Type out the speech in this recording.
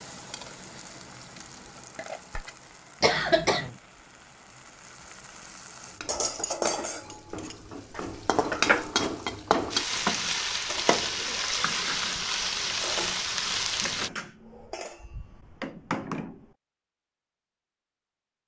(no speech)